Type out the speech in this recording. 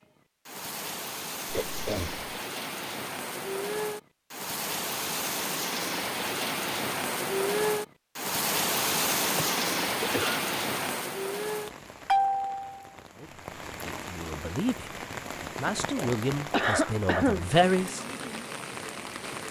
Master William has been over the very